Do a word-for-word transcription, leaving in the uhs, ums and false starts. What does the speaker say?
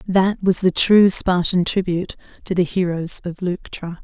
That was the true Spartan tribute to the heroes of Leuctra.